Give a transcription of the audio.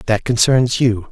that concerns you.